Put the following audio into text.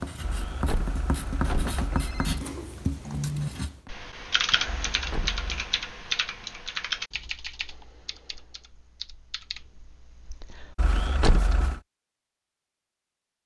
(no speech)